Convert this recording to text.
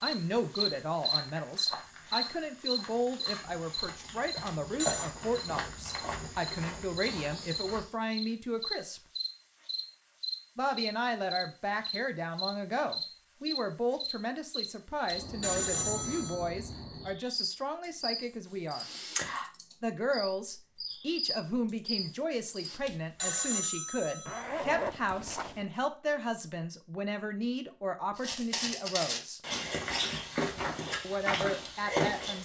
I'm no good at all on metals. I couldn't feel gold if I were perched right on the roof of Fort Knox. I couldn't feel radium if it were frying me to a crisp. Bobby and I let our back hair down long ago. We were both tremendously surprised to know that both you boys are just as strongly psychic as we are. The girls, each of whom became joyously pregnant as soon as she could, kept house and helped their husbands whenever need or opportunity arose. Whatever at that